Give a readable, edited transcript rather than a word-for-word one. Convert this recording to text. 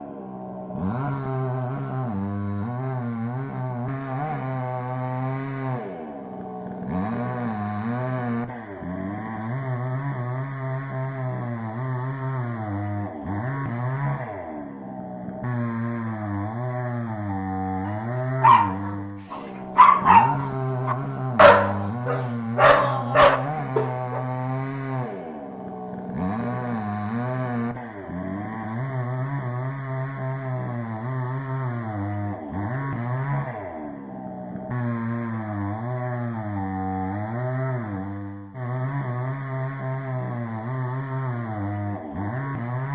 (no speech)